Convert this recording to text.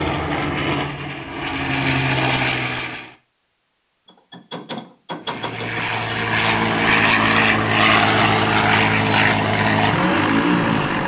(no speech)